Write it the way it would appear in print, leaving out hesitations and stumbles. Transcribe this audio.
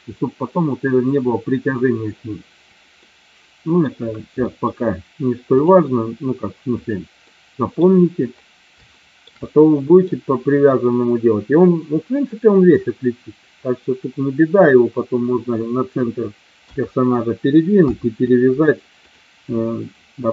И чтобы потом у тебя не было притяжения к ним. Ну, это сейчас пока не столь важно. Ну, как, в смысле, напомните. А то вы будете по привязанному делать. И он, ну, в принципе, он весь отлетит. Так что тут не беда, его потом можно на центр персонажа передвинуть и перевязать